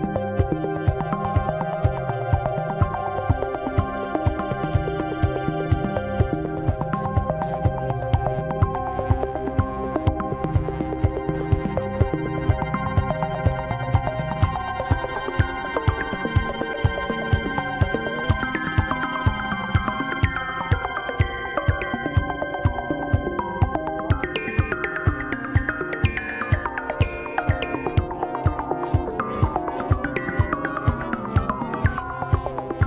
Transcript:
(no speech)